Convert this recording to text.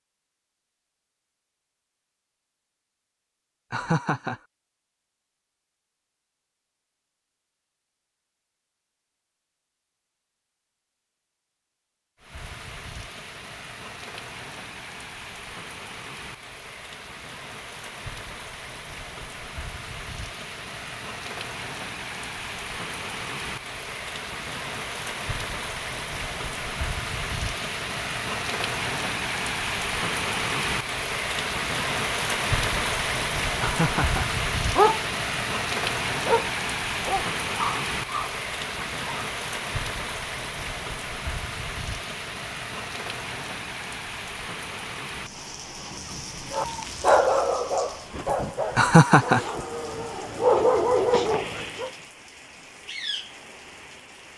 (no speech)